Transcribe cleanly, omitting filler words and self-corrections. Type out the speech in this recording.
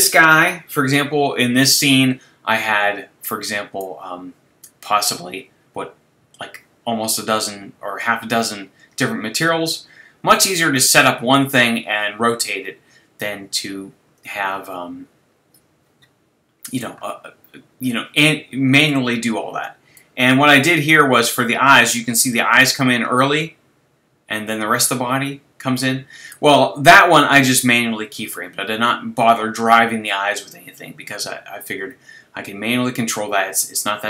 guy, for example, in this scene, I had, for example, possibly, like almost a dozen or half a dozen different materials. Much easier to set up one thing and rotate it than to have, and manually do all that. And what I did here was for the eyes, you can see the eyes come in early, and then the rest of the body comes in. Well, that one I just manually keyframed. I did not bother driving the eyes with anything because I figured I can manually control that. It's not that